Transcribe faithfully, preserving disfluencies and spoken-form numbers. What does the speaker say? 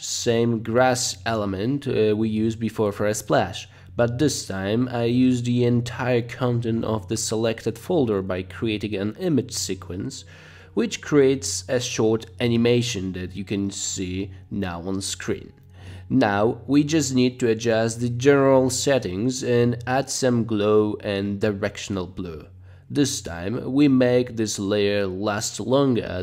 same grass element uh, we used before for a splash, but this time I used the entire content of the selected folder by creating an image sequence, which creates a short animation that you can see now on screen. Now we just need to adjust the general settings and add some glow and directional blue. This time we make this layer last longer